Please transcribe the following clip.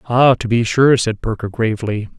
"Ah, to be sure," said Perker gravely.